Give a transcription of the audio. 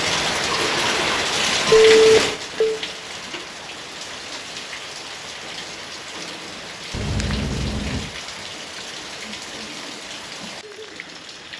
(no speech)